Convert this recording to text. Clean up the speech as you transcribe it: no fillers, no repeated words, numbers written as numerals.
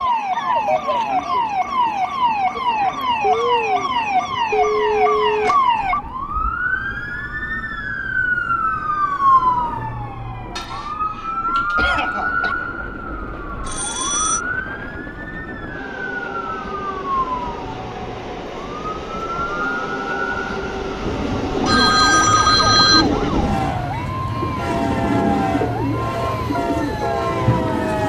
(no speech)